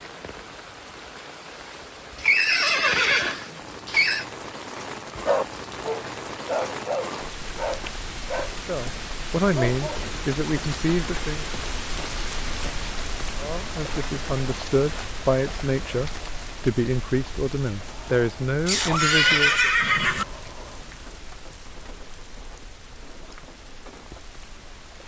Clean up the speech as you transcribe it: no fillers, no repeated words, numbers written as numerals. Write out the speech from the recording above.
So, what I mean is that we conceive that things are, as this is understood by its nature, to be increased or diminished. There is no individual